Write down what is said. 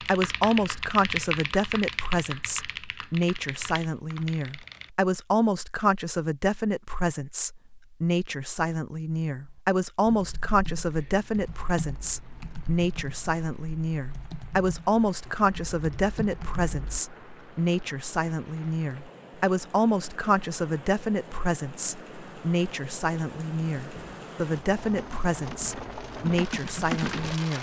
I was almost conscious of a definite presence, nature silently near. I was almost conscious of a definite presence, nature silently near. I was almost conscious of a definite presence, nature silently near. I was almost conscious of a definite presence, nature silently near. I was almost conscious of a definite presence, nature silently near. Of a definite presence, nature silently near.